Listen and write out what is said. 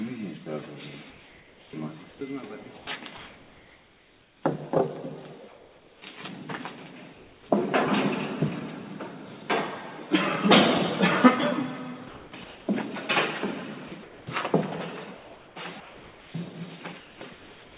(no speech)